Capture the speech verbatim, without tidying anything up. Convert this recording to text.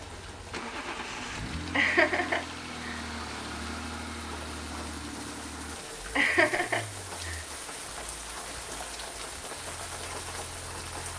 (no speech)